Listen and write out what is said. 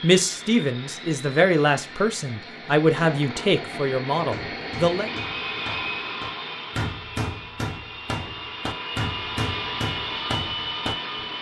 Miss Stevens is the very last person I would have you take for your model.